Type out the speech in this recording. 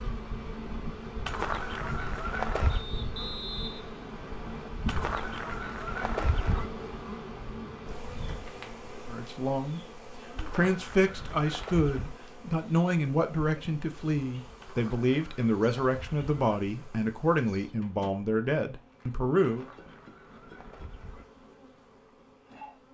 It's long. Transfixed I stood, not knowing in what direction to flee. They believed in the resurrection of the body and accordingly embalmed their dead. In Peru,